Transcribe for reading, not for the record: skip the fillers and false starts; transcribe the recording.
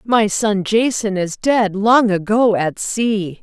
My son Jason is dead long ago at sea.